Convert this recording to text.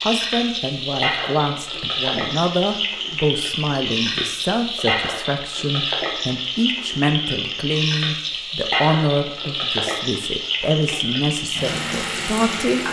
Husband and wife glanced at one another, both smiling with self-satisfaction and each mentally claiming the honor of this visit. Everything necessary for the party